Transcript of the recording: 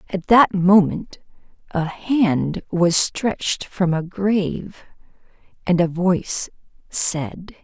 At that moment, a hand was stretched from a grave, and a voice said,